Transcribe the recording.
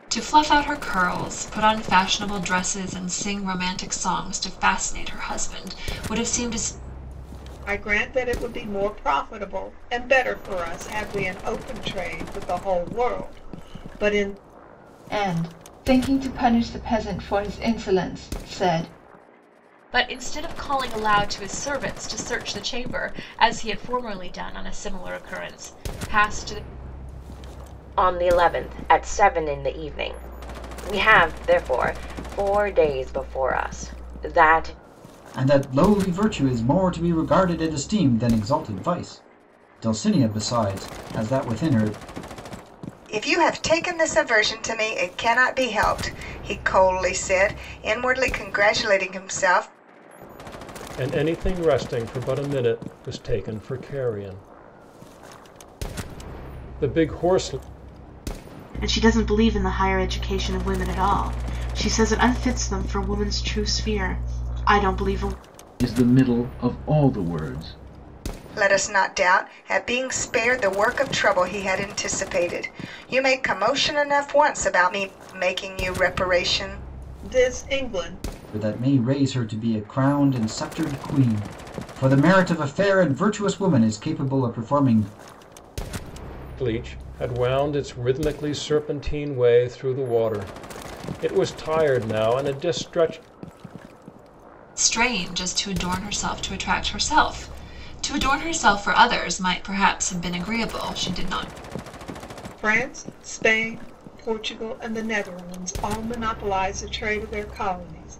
To fluff out her curls, put on fashionable dresses, and sing romantic songs to fascinate her husband would have seemed as... I grant that it would be more profitable and better for us had we an open trade with the whole world. But in... And, thinking to punish the peasant for his insolence, said... But instead of calling aloud to his servants to search the chamber, as he had formerly done on a similar occurrence, passed to the... On the 11th, at 7 in the evening. We have, therefore, 4 days before us. That... And that lowly virtue is more to be regarded and esteemed than exalted vice. Dulcinea, besides, has that within her... If you have taken this aversion to me, it cannot be helped, he coldly said, inwardly congratulating himself. And anything resting for but a minute was taken for carrion. The big horse... And she doesn't believe in the higher education of women at all. She says it unfits them for woman's true sphere. I don't believe a... is the middle of all the words. Let us not doubt at being spared the work of trouble he had anticipated. You made commotion enough once about me making you reparation. This England... that may raise her to be a crowned and sceptred queen. For the merit of a fair and virtuous woman is capable of performing... Bleach had wound its rhythmically serpentine way through the water. It was tired now, and had just stretched... Strange as to adorn herself to attract herself. To adorn herself for others might perhaps have been agreeable, she did not. France, Spain, Portugal, and the Netherlands all monopolize the trade of their colonies.